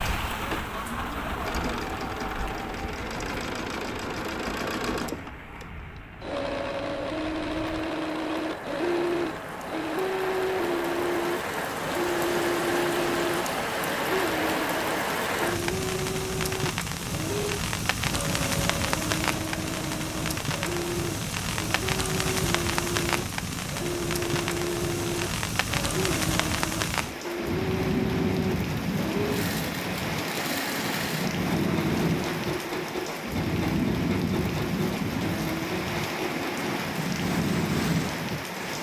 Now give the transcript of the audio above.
(no speech)